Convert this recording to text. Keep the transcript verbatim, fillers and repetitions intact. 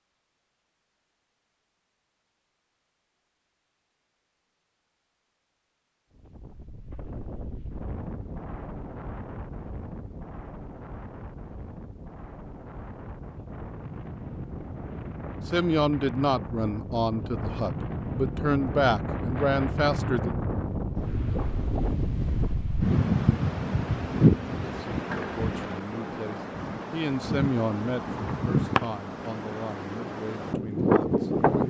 Semyon did not run on to the hut, but turned back and ran faster than He and Semyon met for the first time on the line midway between the huts.